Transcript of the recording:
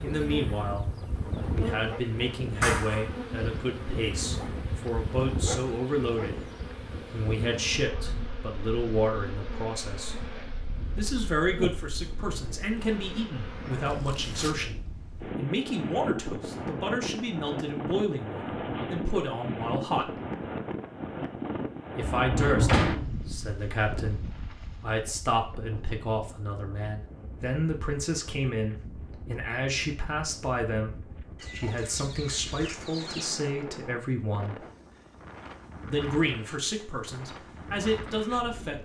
In the meanwhile, we had been making headway at a good pace for a boat so overloaded, and we had shipped but little water in the process. This is very good for sick persons and can be eaten without much exertion. In making water toast, the butter should be melted in boiling water and put on while hot. "If I durst," said the captain, "I'd stop and pick off another man." Then the princess came in, and as she passed by them, she had something spiteful to say to every one. "Then green for sick persons, as it does not affect